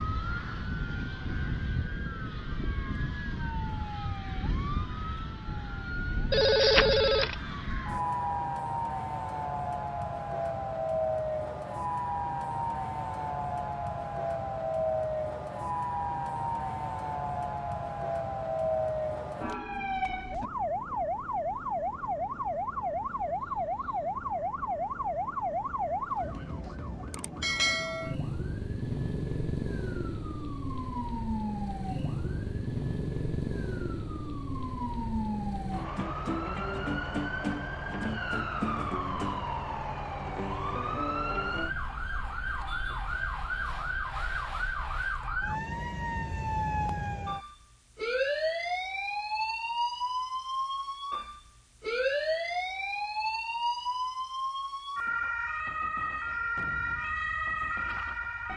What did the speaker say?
(no speech)